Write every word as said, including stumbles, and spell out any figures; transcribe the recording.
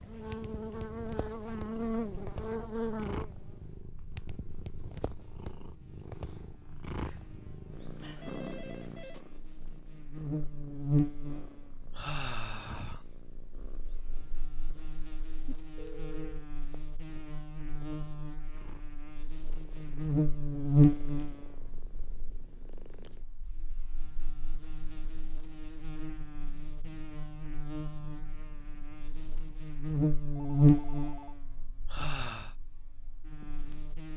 (no speech)